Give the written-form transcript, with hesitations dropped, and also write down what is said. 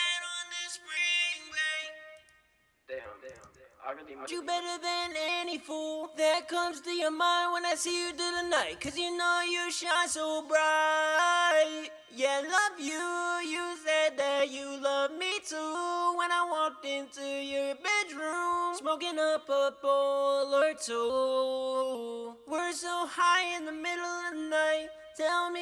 You better than any fool that comes to your mind when I see you through the night. Cause you know you shine so bright. Yeah, love you. You said that you love me too. When I walked into your bedroom, smoking up a bowl or two. We're so high in the middle of the night. Tell me